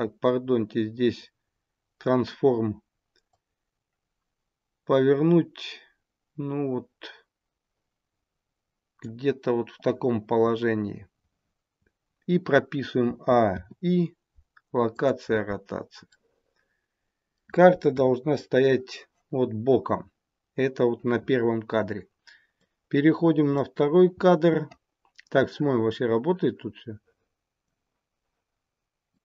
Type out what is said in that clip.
Так, пардоньте, здесь трансформ повернуть, ну вот, где-то вот в таком положении. И прописываем и локация ротации. Карта должна стоять вот боком. Это вот на первом кадре. Переходим на второй кадр. Так, смотрим, вообще работает тут все.